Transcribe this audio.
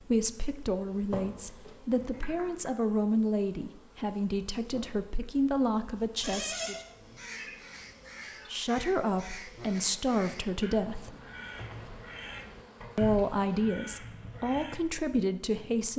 Miss Pictor relates that the parents of a Roman lady, having detected her picking the lock of a chest, shut her up and starved her to death. Moral ideas all contributed to hasten